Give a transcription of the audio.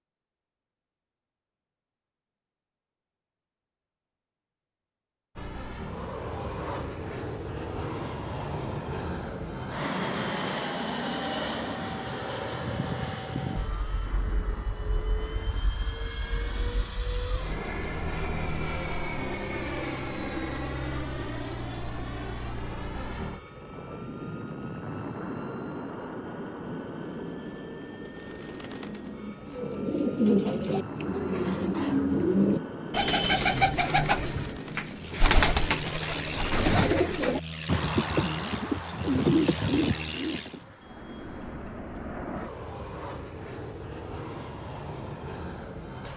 (no speech)